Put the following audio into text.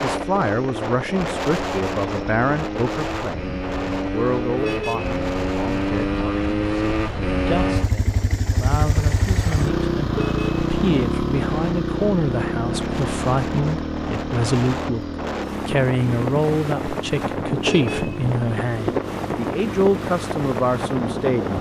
His flyer was rushing swiftly above a barren ochre plain, the world-old bottom of the long-dead Martian sea. Just then, loud and accusing appeared from behind the corner of the house with a frightened yet resolute look, carrying a rolled-up check kerchief in her hand. The age-old custom of Barsoom Stadium